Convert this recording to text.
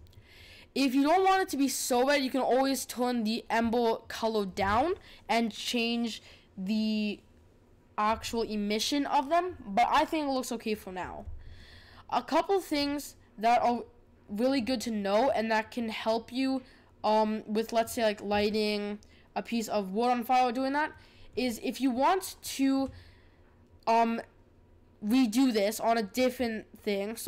If you don't want it to be so bad, you can always turn the EMBO color down and change the actual emission of them, but I think it looks okay for now. A couple things that are really good to know and that can help you with, let's say, like lighting a piece of wood on fire or doing that, is if you want to redo this on a different thing.